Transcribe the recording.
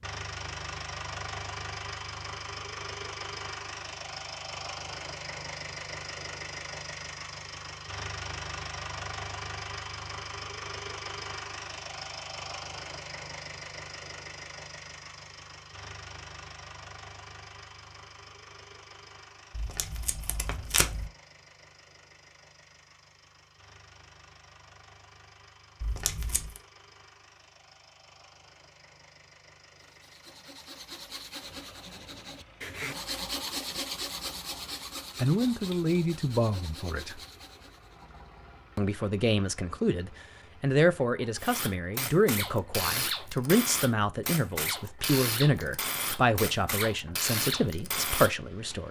And went to the lady to bargain for it. Before the game is concluded, and therefore it is customary, during the kokwai, to rinse the mouth at intervals with pure vinegar, by which operation sensitivity is partially restored.